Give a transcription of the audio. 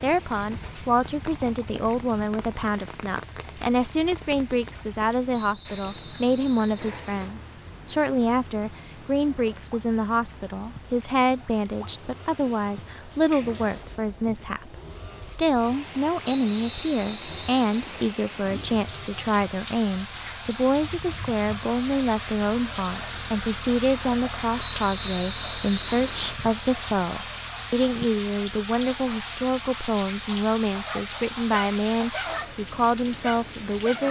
Thereupon, Walter presented the old woman with a pound of snuff, and as soon as Green Breeks was out of the hospital, made him one of his friends. Shortly after, Green Breeks was in the hospital, his head bandaged, but otherwise little the worse for his mishap. Still, no enemy appeared, and, eager for a chance to try their aim, the boys of the square boldly left their own haunts and proceeded down the cross causeway in search of the foe, reading eagerly the wonderful historical poems and romances written by a man who called himself the Wizard